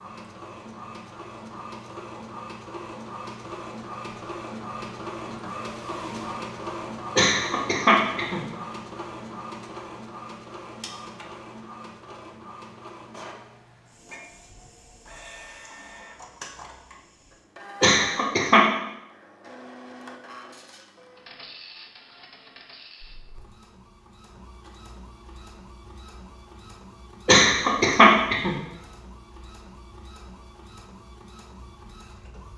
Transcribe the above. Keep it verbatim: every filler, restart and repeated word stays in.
(no speech)